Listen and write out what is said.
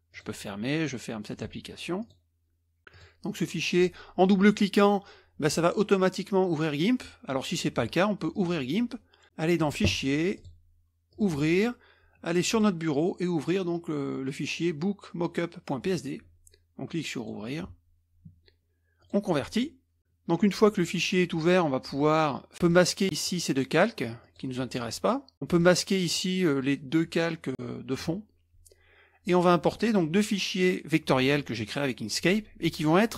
Je peux fermer, je ferme cette application. Donc ce fichier, en double-cliquant, ça va automatiquement ouvrir GIMP. Alors si c'est pas le cas, on peut ouvrir GIMP, aller dans Fichier, Ouvrir, aller sur notre bureau et ouvrir donc le fichier bookmockup.psd. On clique sur Ouvrir. On convertit. Donc une fois que le fichier est ouvert, on peut masquer ici ces deux calques qui ne nous intéressent pas. On peut masquer ici les deux calques de fond. Et on va importer donc deux fichiers vectoriels que j'ai créés avec Inkscape et qui vont être